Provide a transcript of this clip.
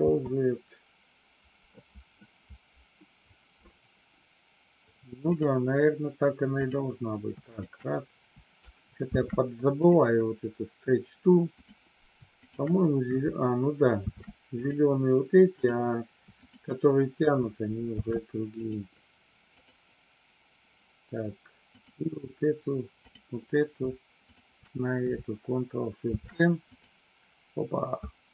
Short-lived. Ну да, наверное, так она и должна быть. Так, раз. Что-то я подзабываю вот эту скретч-тул. По-моему, ну да. Зеленые вот эти, а которые тянут, они уже другие. Так. И вот эту на эту Ctrl-Shift-N. Опа.